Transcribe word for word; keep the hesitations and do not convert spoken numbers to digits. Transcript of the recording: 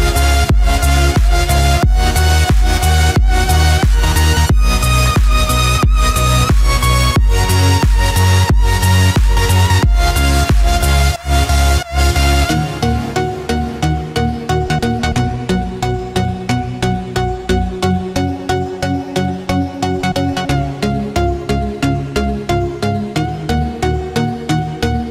(no speech)